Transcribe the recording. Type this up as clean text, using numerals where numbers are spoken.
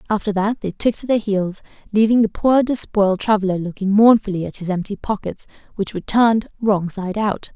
After that, they took to their heels, leaving the poor despoiled traveller looking mournfully at his empty pockets, which were turned wrong side out.